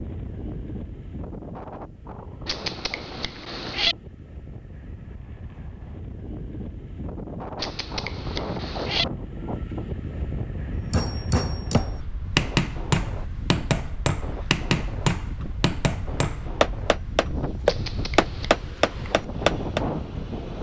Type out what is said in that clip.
(no speech)